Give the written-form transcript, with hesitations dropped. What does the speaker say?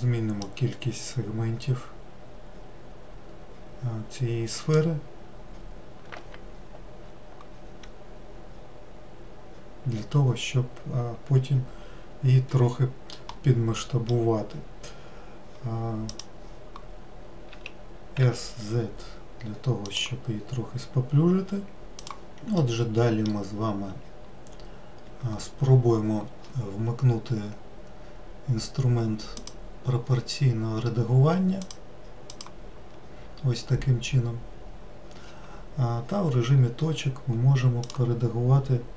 Змінимо кількість сегментів цієї сфери. Для того, щоб потім її трохи підмасштабувати. SZ для того, щоб її трохи споплюжити. Отже, далі ми з вами спробуємо вмикнути інструмент пропорційного редагування. Ось таким чином. Та в режимі точок ми можемо поредагувати